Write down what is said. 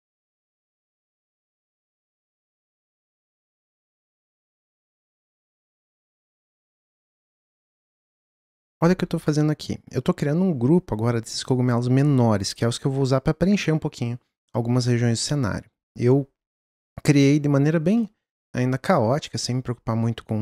Olha o que eu tô fazendo aqui. Eu tô criando um grupo agora desses cogumelos menores, que é os que eu vou usar para preencher um pouquinho algumas regiões do cenário. Eu criei de maneira bem ainda caótica, sem me preocupar muito com